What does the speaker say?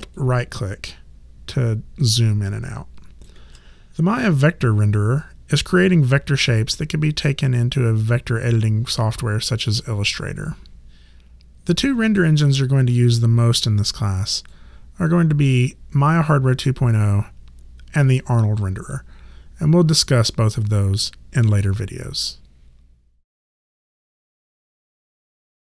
right click to zoom in and out. The Maya Vector Renderer is creating vector shapes that can be taken into a vector editing software such as Illustrator. The two render engines you're going to use the most in this class are going to be Maya Hardware 2.0 and the Arnold Renderer, and we'll discuss both of those in later videos.